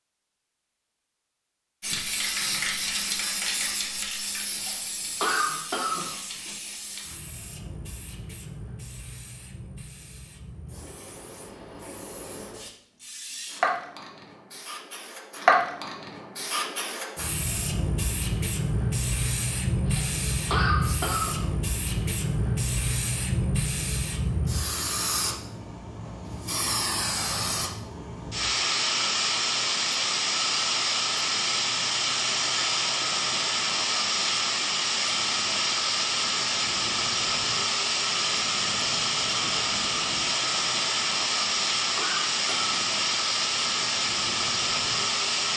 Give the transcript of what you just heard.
(no speech)